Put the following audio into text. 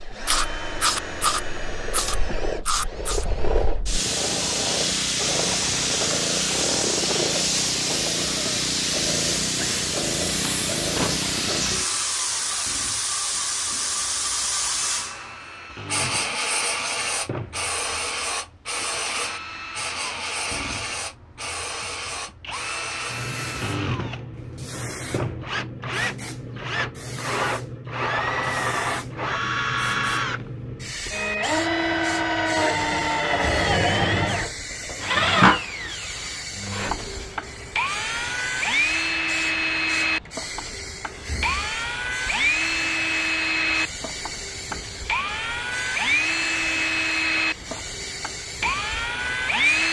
(no speech)